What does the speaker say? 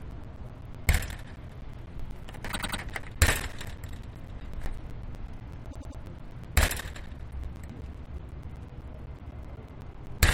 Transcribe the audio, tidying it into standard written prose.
(no speech)